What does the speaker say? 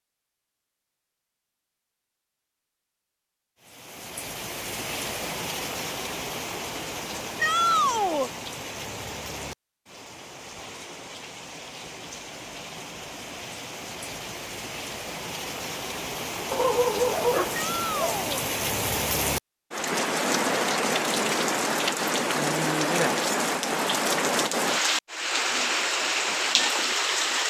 (no speech)